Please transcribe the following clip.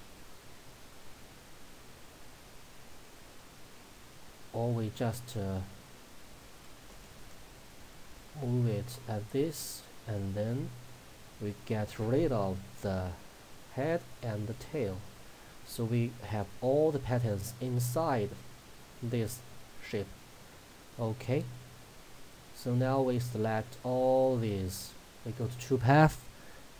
or we just move it at this, and then we get rid of the head and the tail, so we have all the patterns inside this shape. Okay, so now we select all these, we go to toolpath